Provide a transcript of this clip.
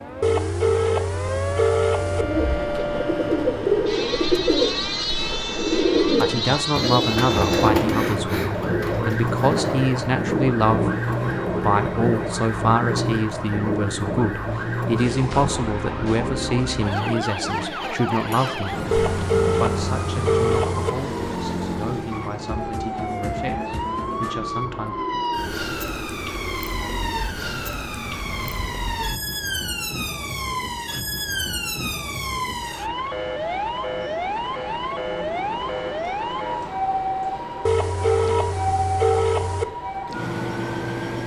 But he does not love another by the other's will, and because he is naturally loved by all so far as he is the universal good, it is impossible that whoever sees him in his essence should not love him. But such as do not of all persons know him by some particular effects, which are sometimes